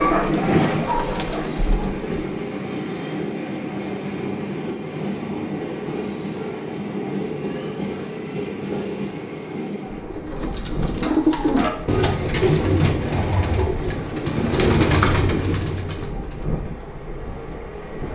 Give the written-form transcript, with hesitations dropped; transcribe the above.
(no speech)